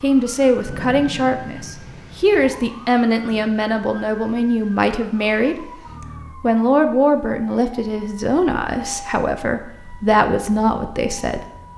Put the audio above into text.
came to say with cutting sharpness, "Here is the eminently amenable nobleman you might have married." When Lord Warburton lifted his own eyes, however, that was not what they said.